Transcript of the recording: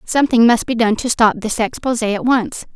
Something must be done to stop this expose at once.